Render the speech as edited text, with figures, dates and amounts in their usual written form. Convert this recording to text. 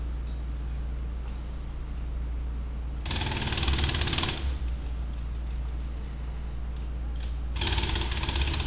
(no speech)